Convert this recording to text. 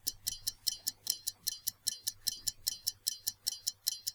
(no speech)